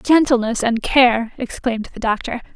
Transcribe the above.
"Gentleness and care!" exclaimed the doctor.